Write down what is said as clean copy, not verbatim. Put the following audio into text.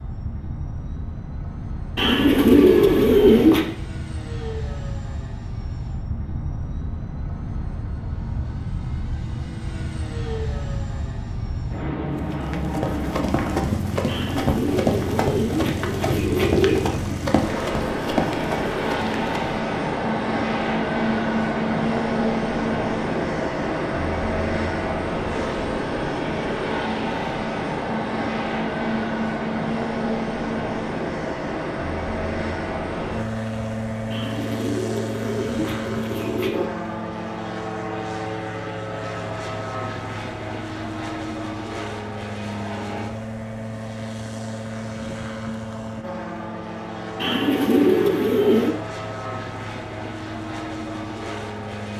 (no speech)